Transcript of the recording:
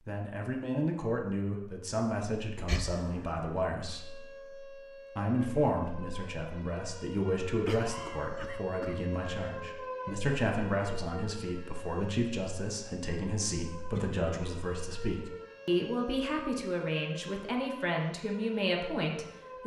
Then every man in the court knew that some message had come suddenly by the wires. I am informed, Mr. Chaffanbrass, that you wish to address the court before I begin my charge. Mr. Chaffanbrass was on his feet before the Chief Justice had taken his seat, but the judge was the first to speak. We will be happy to arrange with any friend whom you may appoint